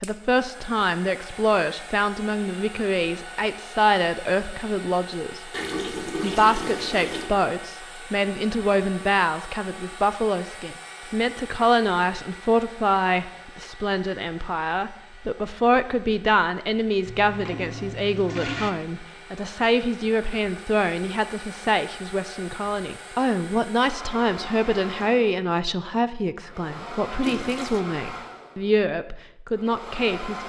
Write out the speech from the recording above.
For the first time, the explorers found among the rickarees 8-sided, earth-covered lodges and basket-shaped boats made of interwoven boughs covered with buffalo skin, meant to colonize and fortify the splendid empire. But before it could be done, enemies gathered against his eagles at home, and to save his European throne he had to forsake his western colony. "Oh, what nice times Herbert and Harry and I shall have," he exclaimed. "What pretty things we'll make." Europe could not keep his